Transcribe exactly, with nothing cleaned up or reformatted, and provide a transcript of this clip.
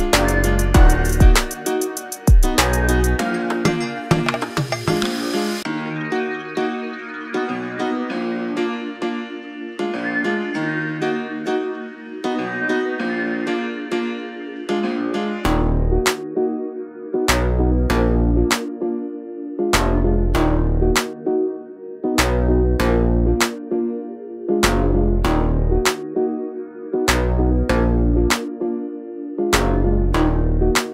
(no speech)